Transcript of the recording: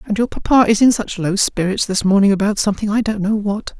And your papa is in such low spirits this morning about something, I don't know what.